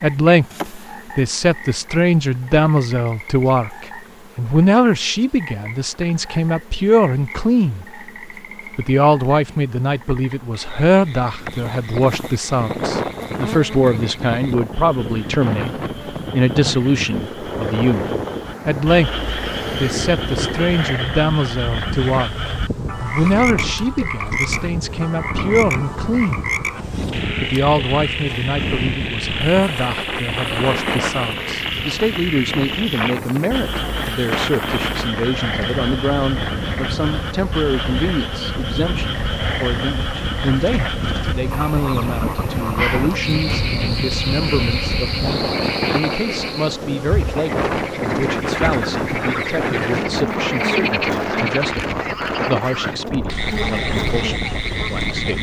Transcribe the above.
At length they set the stranger damosel to work, and whenever she began, the stains came out pure and clean. But the old wife made the knight believe it was her daughter had washed the socks. The first war of this kind would probably terminate in a dissolution of the union. At length they set the stranger damosel to work. Whenever she began, the stains came out pure and clean. But the old wife made the knight believe it was her daughter had washed the socks. The state leaders may even make a merit of their surreptitious invasions of it on the ground of some temporary convenience, exemption, or advantage. When they happen, they commonly amount to revolutions and dismemberments of property. And the case must be very flagrant, in which its fallacy could be detected with sufficient certainty to justify the harsh expedient of compulsion by the state.